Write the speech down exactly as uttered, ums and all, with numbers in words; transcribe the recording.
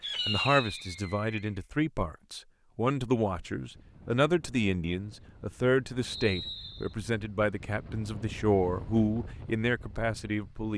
and the harvest is divided into three parts, one to the watchers, another to the Indians, a third to the state, represented by the captains of the shore, who, in their capacity of police,